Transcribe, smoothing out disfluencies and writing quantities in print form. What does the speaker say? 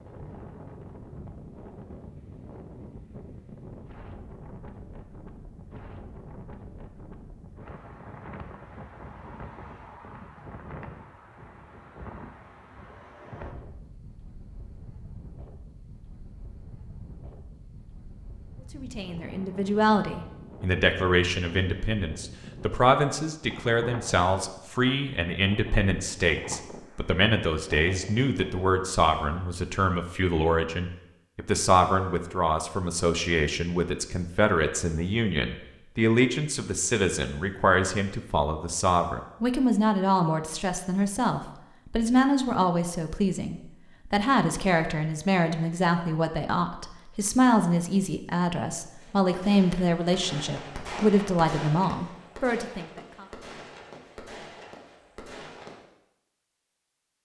To retain their individuality. In the Declaration of Independence, the provinces declare themselves free and independent states, but the men of those days knew that the word sovereign was a term of feudal origin. If the sovereign withdraws from association with its confederates in the Union, the allegiance of the citizen requires him to follow the sovereign. Wickham was not at all more distressed than herself, but his manners were always so pleasing. That had his character and his marriage been exactly what they ought, his smiles and his easy address, while he claimed their relationship, would have delighted them all. For her to think that